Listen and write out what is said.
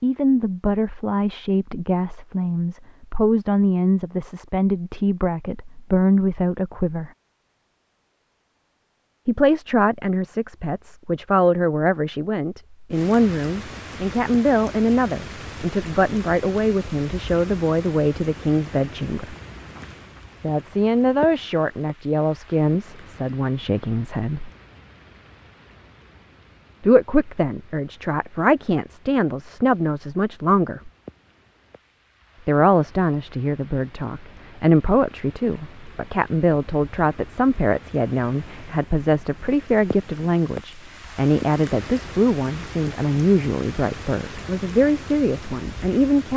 Even the butterfly-shaped gas flames posed on the ends of the suspended T-bracket burned without a quiver. He placed Trot and her 6 pets, which followed her wherever she went, in one room, and Cap'n Bill in another, and took Button-Bright away with him to show the boy the way to the king's bedchamber. "That's the end of those short-necked yellow-skins," said one, shaking his head. "Do it quick, then," urged Trot, "for I can't stand those snub-noses much longer." They were all astonished to hear the bird talk, and in poetry, too. But Cap'n Bill told Trot that some parrots he had known had possessed a pretty fair gift of language, and he added that this blue one seemed an unusually bright bird. It was a very serious one, and even